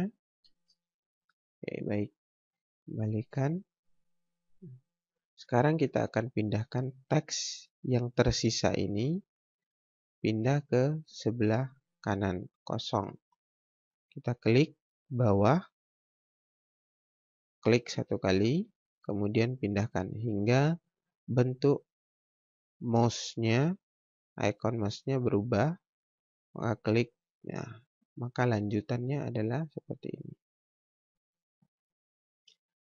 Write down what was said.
Oke, baik. Kembalikan. Sekarang kita akan pindahkan teks yang tersisa ini pindah ke sebelah kanan kosong. Kita klik bawah, klik satu kali, kemudian pindahkan hingga bentuk mouse-nya, icon mouse-nya berubah. Maka klik, maka lanjutannya adalah seperti ini.